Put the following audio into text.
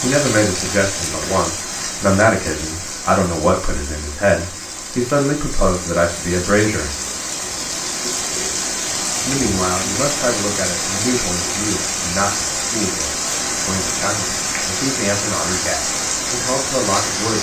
He never made a suggestion but once, and on that occasion, I don't know what put it in his head, he suddenly proposed that I should be a brazier. Meanwhile, you must try to look at it from his point of view, and not from the school book, going to countenance, and keep me as an honored guest. He called for a lot of words